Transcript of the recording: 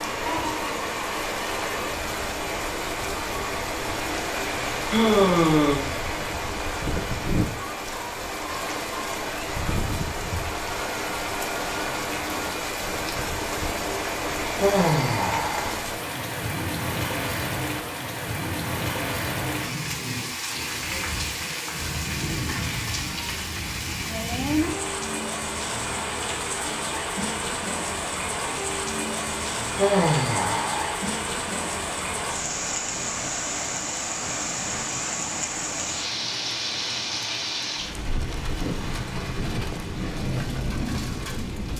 (no speech)